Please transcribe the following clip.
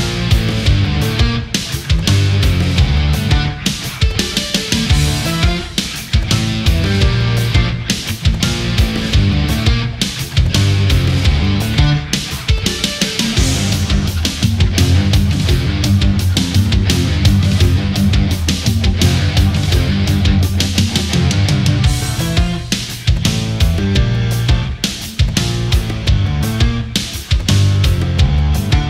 (no speech)